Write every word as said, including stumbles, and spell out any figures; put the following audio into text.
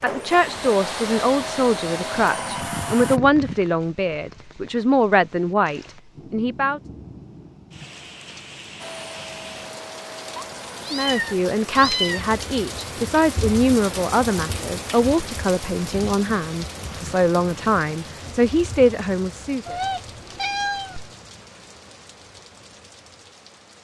At the church door stood an old soldier with a crutch, and with a wonderfully long beard, which was more red than white, and he bowed. Merrithew and Cathy had each, besides innumerable other matters, a watercolour painting on hand for so long a time, so he stayed at home with Susan.